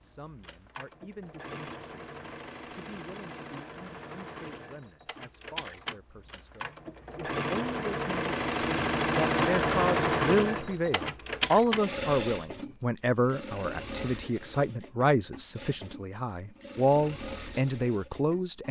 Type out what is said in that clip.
Some men are even dismissed to be willing to be an unsaved remnant as far as their persons go, if only they can be assured that their cause will prevail. All of us are willing, whenever our activity excitement rises sufficiently high. Wall, and they were closed